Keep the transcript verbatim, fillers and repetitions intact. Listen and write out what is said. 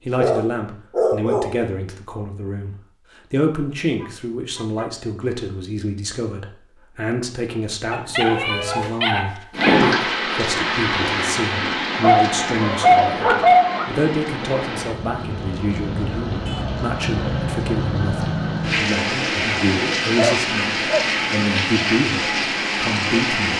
He lighted a lamp, and they went together into the corner of the room. The open chink through which some light still glittered was easily discovered, and, taking a stout sword from a small armoury, Dick thrust it deep into the ceiling and rode strenuously on it. But though Dick had talked himself back into his usual good humour, Matcham had forgiven him nothing. No, you, who is this man? And then did do it. Come beat me.